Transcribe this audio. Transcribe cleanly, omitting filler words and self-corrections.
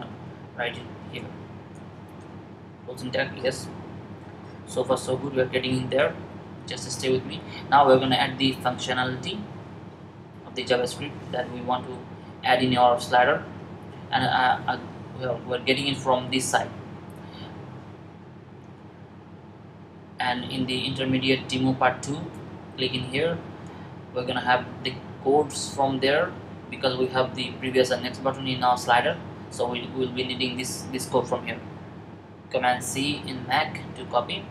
write it here. Closing tag, yes. So far so good, we are getting in there. Just stay with me. Now we're going to add the functionality of the JavaScript that we want to add in our slider, and we're getting it from this side. And in the intermediate demo part 2, click in here. We're gonna have the codes from there because we have the previous and next button in our slider, so we will be needing this code from here. Command C in Mac to copy.